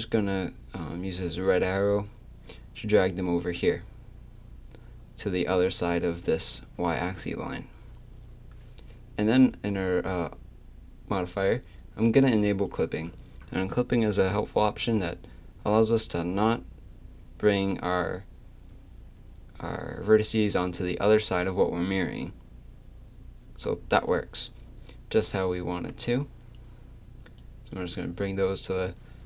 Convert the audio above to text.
just gonna use this red arrow to drag them over here to the other side of this y-axis line. And then in our modifier, I'm gonna enable clipping. And clipping is a helpful option that allows us to not bring our vertices onto the other side of what we're mirroring. So that works just how we want it to. So I'm just going to bring those to the